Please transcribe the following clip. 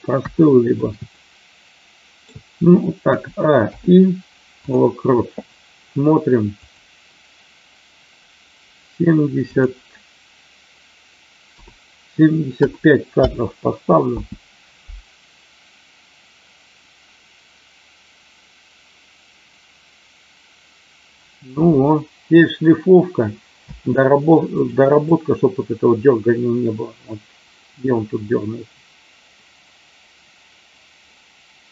как-то-либо. Ну, так, и локрот. Смотрим. 75 кадров поставлю. Ну, здесь шлифовка, доработка, чтобы вот этого дергания не было. Вот, где он тут дернулся.